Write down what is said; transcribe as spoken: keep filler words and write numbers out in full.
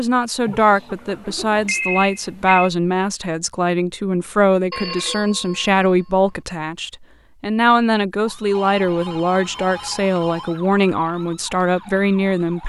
was not so dark but that besides the lights at bows and mastheads gliding to and fro, they could discern some shadowy bulk attached, and now and then a ghostly lighter with a large dark sail like a warning arm would start up very near them,